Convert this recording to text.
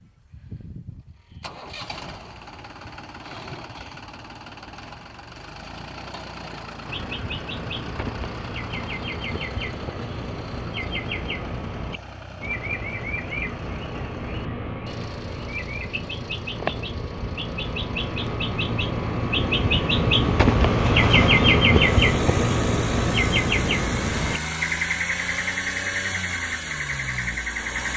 (no speech)